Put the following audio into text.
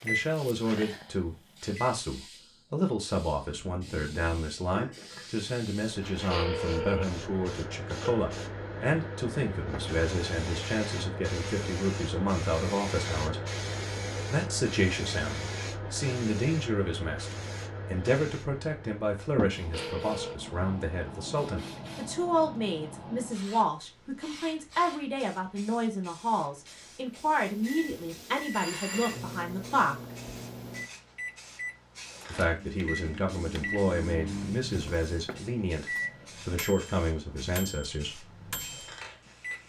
Michelle was ordered to Tibasu, a little sub-office 1/3 down this line, to send messages on from Berhampur to Chikakola, and to think of Mr. Aziz and his chances of getting 50 rupees a month out of office hours. That sagacious animal, seeing the danger of his master, endeavored to protect him by flourishing his proboscis round the head of the Sultan. The 2 old maids, Mrs. Walsh, who complained every day about the noise in the halls, inquired immediately if anybody had looked behind the clock. The fact that he was in government employ made Mrs. Aziz lenient for the shortcomings of his ancestors.